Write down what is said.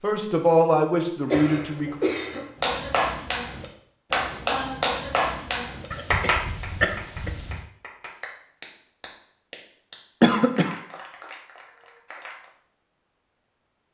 First of all, I wish the reader to record.